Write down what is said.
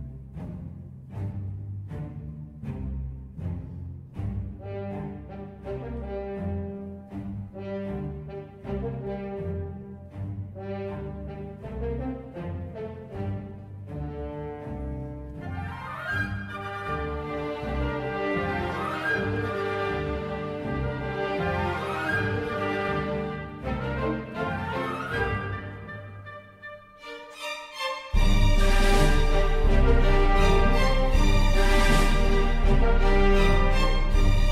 (no speech)